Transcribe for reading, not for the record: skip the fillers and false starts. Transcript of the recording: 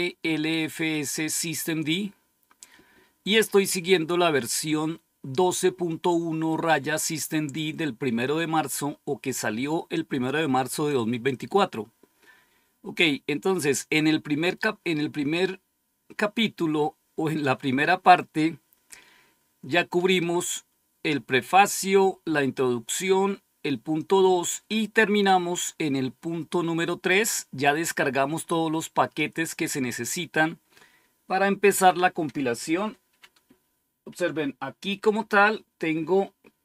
LFS Systemd y estoy siguiendo la versión 12.1 Systemd del 1 de marzo o que salió el 1 de marzo de 2024. Ok, entonces en el primer capítulo o en la primera parte ya cubrimos el prefacio, la introducción, el punto 2 y terminamos en el punto número 3. Ya descargamos todos los paquetes que se necesitan para empezar la compilación. Observen, aquí como tal tengo